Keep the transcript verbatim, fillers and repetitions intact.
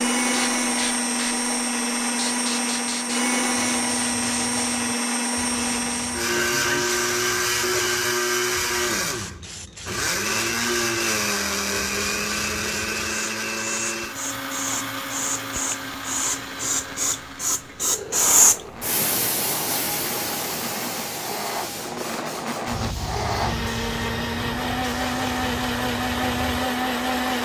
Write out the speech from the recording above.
(no speech)